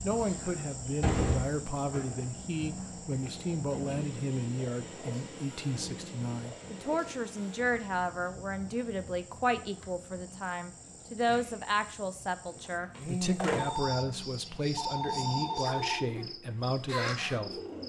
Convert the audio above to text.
No one could have been in dire poverty than he when the steamboat landed him in New York in 1869. The tortures endured, however, were indubitably quite equal for the time to those of actual sepulture. The ticker apparatus was placed under a neat glass shade and mounted on a shelf.